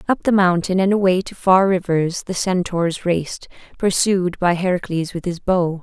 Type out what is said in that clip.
Up the mountain and away to far rivers the centaurs raced, pursued by Heracles with his bow.